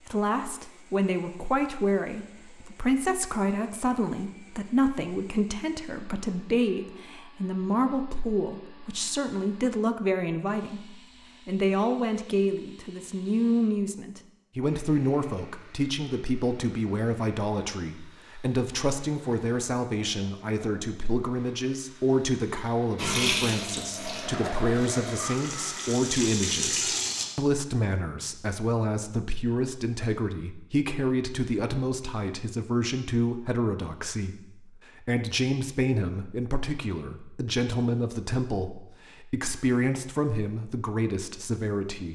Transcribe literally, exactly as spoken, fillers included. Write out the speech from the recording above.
At last, when they were quite weary, the princess cried out suddenly that nothing would content her but to bathe in the marble pool, which certainly did look very inviting. And they all went gaily to this new amusement. He went through Norfolk, teaching the people to beware of idolatry, and of trusting for their salvation either to pilgrimages or to the cowl of Saint Francis, to the prayers of the saints or to images. Noblest manners, as well as the purest integrity, he carried to the utmost height his aversion to heterodoxy. And James Bainham, in particular, the gentleman of the Temple, experienced from him the greatest severity.